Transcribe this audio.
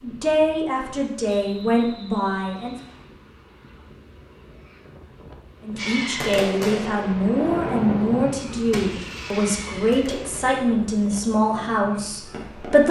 Day after day went by, and each day they found more and more to do. There was great excitement in the small house, but